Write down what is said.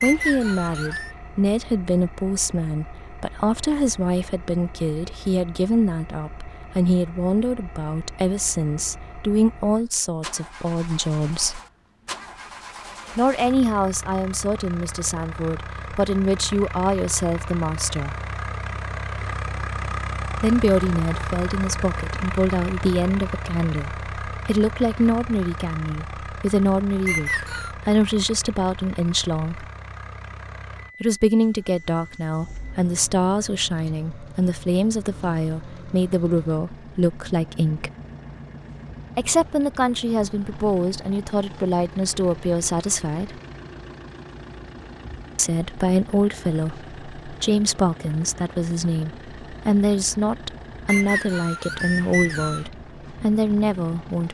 When he had married, Ned had been a postman, but after his wife had been killed, he had given that up, and he had wandered about ever since, doing all sorts of odd jobs. Not any house, I am certain, Mr. Sandford, but in which you are yourself the master. Then Beardy Ned felt in his pocket and pulled out the end of a candle. It looked like an ordinary candle, with an ordinary wick, and it was just about an inch long. It was beginning to get dark now, and the stars were shining, and the flames of the fire made the river look like ink. Except when the country has been proposed and you thought it politeness to appear satisfied, said by an old fellow, James Parkins, that was his name, and there's not another like it in the whole world, and there never won't